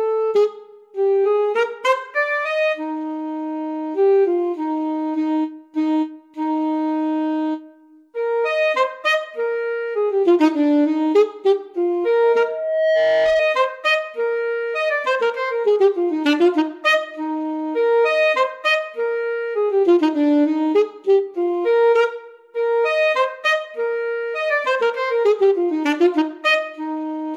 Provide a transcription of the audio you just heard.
(no speech)